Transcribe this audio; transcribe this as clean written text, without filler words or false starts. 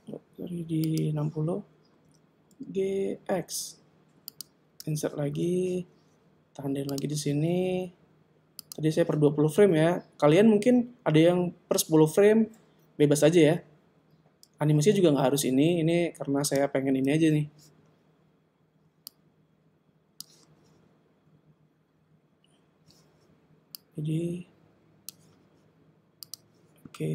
Dari di 60 GX, insert lagi, tandain lagi di sini. Tadi saya per 20 frame ya. Kalian mungkin ada yang per 10 frame, bebas aja ya. Animasinya juga nggak harus ini karena saya pengen ini aja nih. Jadi